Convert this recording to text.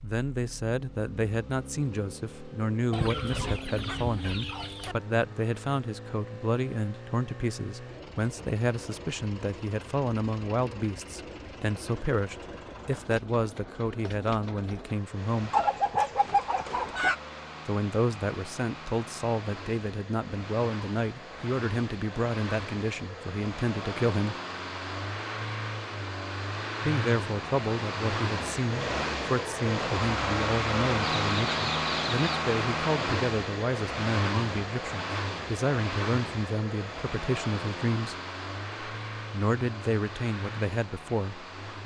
Then they said that they had not seen Joseph, nor knew what mishap had befallen him, but that they had found his coat bloody and torn to pieces, whence they had a suspicion that he had fallen among wild beasts, and so perished, if that was the coat he had on when he came from home. So when those that were sent told Saul that David had not been well in the night, he ordered him to be brought in that condition, for he intended to kill him. Being therefore troubled at what he had seen, for it seemed for him to be all of a melancholy nature, the next day he called together the wisest men among the Egyptians, desiring to learn from them the interpretation of his dreams. Nor did they retain what they had before,